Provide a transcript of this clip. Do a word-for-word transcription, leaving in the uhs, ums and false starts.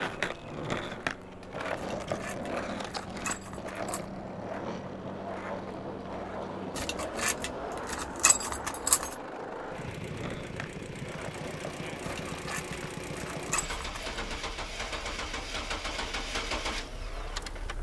(no speech)